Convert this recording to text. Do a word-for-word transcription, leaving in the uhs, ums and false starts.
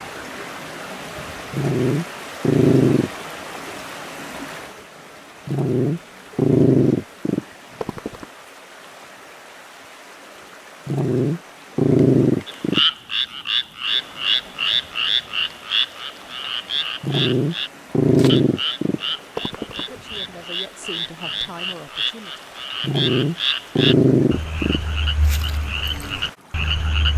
Seem to have time or opportunity.